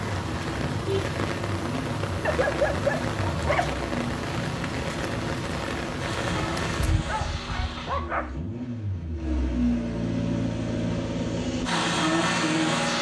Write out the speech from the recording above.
(no speech)